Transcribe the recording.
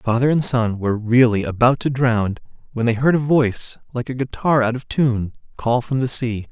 Father and son were really about to drown when they heard a voice, like a guitar out of tune, call from the sea.